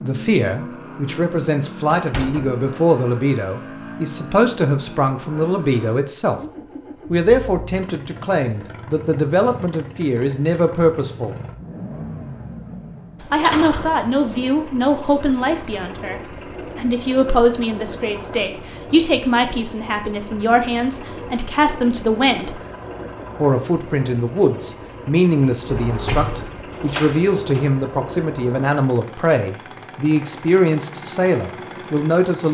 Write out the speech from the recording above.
The fear, which represents flight of the ego before the libido, is supposed to have sprung from the libido itself. We are therefore tempted to claim that the development of fear is never purposeful. I have no thought, no view, no hope in life beyond her. And if you oppose me in this great state, you take my peace and happiness in your hands and cast them to the wind. Or a footprint in the woods, meaningless to the instructed, which reveals to him the proximity of an animal of prey, the experienced sailor will notice a